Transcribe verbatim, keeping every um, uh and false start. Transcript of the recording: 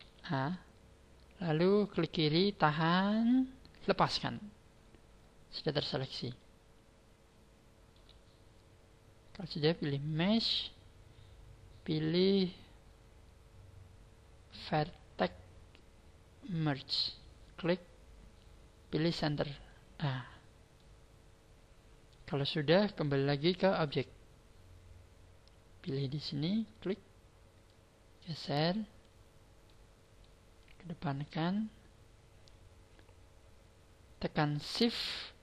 Nah, lalu klik kiri, tahan, lepaskan. Sudah terseleksi. Kalau sudah, pilih mesh, pilih vertex merge, klik, pilih center. Nah, kalau sudah, kembali lagi ke objek. Pilih di sini, klik, geser, kedepankan, tekan shift